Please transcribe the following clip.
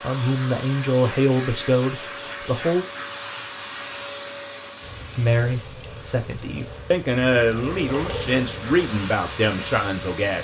on whom the angel hail bestowed, behold, Mary, second Eve. Thinking a little since reading about them signs of gas